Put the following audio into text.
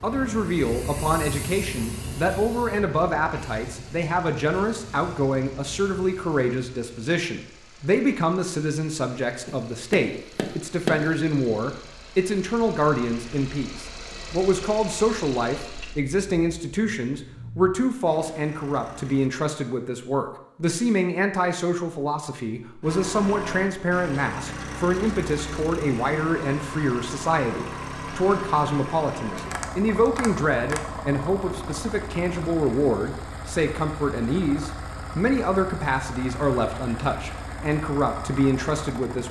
Others reveal, upon education, that over and above appetites, they have a generous, outgoing, assertively courageous disposition. They become the citizen subjects of the state, its defenders in war, its internal guardians in peace. What was called social life, existing institutions, were too false and corrupt to be entrusted with this work. The seeming anti-social philosophy was a somewhat transparent mask for an impetus toward a wider and freer society, toward cosmopolitanism. In evoking dread and hope of specific tangible reward, say comfort and ease, many other capacities are left untouched and corrupt to be entrusted with this